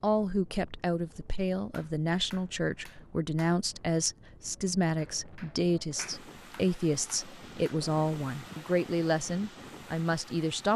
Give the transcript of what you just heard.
All who kept out of the pale of the national church were denounced as schismatics, deists, atheists. It was all one. Greatly lessened, I must either stop